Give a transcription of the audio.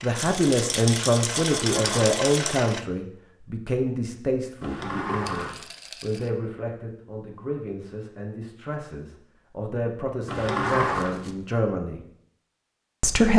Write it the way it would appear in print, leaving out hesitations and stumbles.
The happiness and tranquility of their own country became distasteful to the English when they reflected on the grievances and distresses of their Protestant brethren in Germany.